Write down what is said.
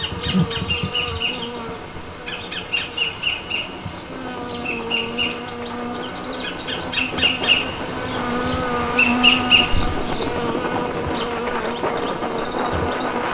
(no speech)